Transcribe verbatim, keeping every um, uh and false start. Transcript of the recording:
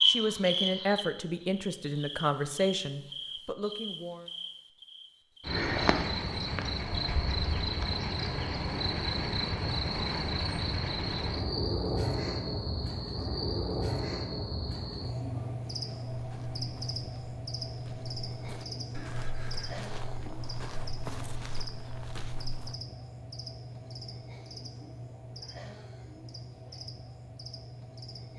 She was making an effort to be interested in the conversation, but looking worn.